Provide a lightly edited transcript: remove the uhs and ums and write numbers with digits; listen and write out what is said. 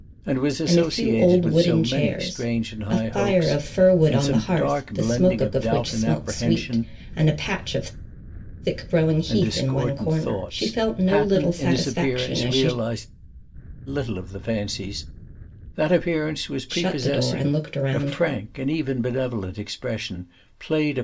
and was associated with so many strange and high hopes, a fire of fir wood on the hearth, the smoke of which smelt sweet, and a patch of thick-growing heath in one corner. She felt no little satisfaction as she realized little of the fancies. That appearance was prepossessing, and looked around. A frank and even benevolent expression played